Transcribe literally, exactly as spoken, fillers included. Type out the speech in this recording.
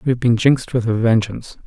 We've been jinxed with a vengeance.